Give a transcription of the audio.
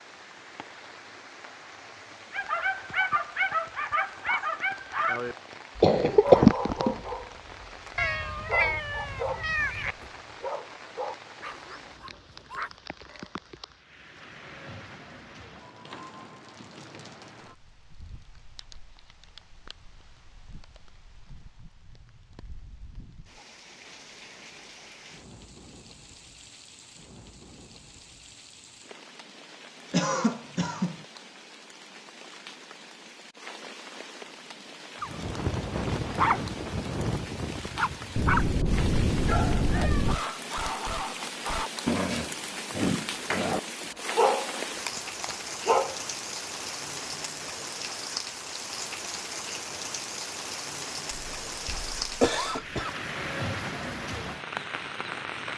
(no speech)